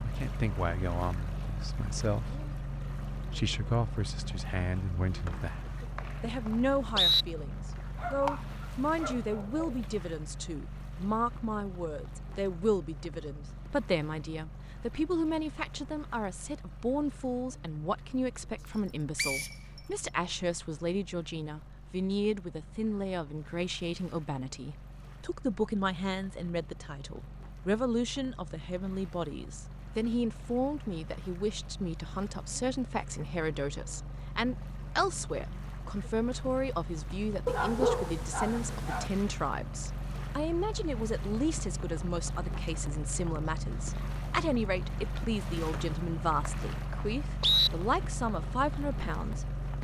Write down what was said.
I can't think why I go on this myself. She shook off her sister's hand and went into that. They have no higher feelings. Though, mind you, there will be dividends too. Mark my words, there will be dividends. But there, my dear, the people who manufacture them are a set of born fools, and what can you expect from an imbecile? Mr. Ashurst was Lady Georgina, veneered with a thin layer of ingratiating urbanity. Took the book in my hands and read the title, Revolution of the Heavenly Bodies. Then he informed me that he wished me to hunt up certain facts in Herodotus, and elsewhere, confirmatory of his view that the English were the descendants of the 10 tribes. I imagine it was at least as good as most other cases in similar matters. At any rate, it pleased the old gentleman vastly. Queef, the like sum of £500